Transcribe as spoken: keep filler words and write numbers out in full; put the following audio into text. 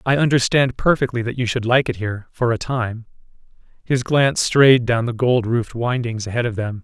I understand perfectly that you should like it here, for a time." His glance strayed down the gold-roofed windings ahead of them,